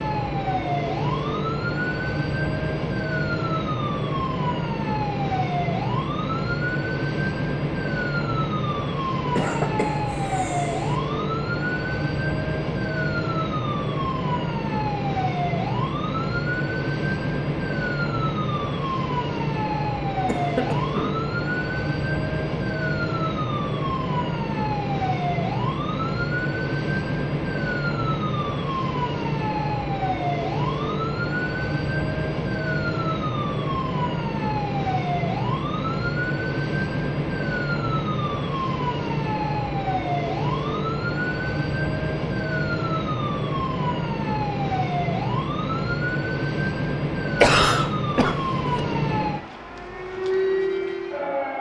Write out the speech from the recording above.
(no speech)